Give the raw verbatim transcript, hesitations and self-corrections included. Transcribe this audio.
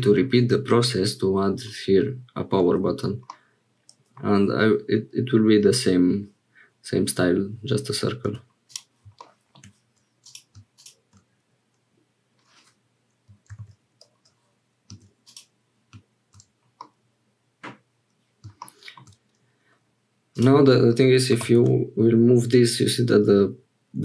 to repeat the process to add here a power button, and I, it, it will be the same same style, just a circle. Now the, the thing is, if you will move this, you see that the